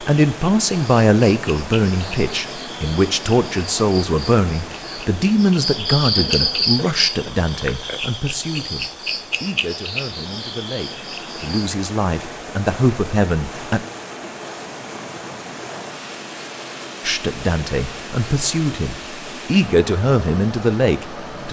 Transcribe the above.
And in passing by a lake of burning pitch, in which tortured souls were burning, the demons that guarded them rushed at Dante and pursued him, eager to hurl him into the lake, to lose his life and the hope of heaven. At Dante and pursued him, eager to hurl him into the lake,